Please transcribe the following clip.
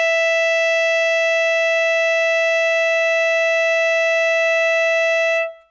(no speech)